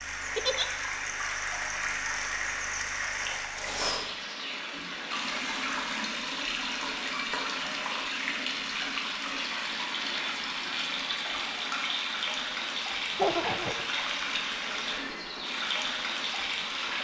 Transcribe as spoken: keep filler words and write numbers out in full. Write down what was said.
(no speech)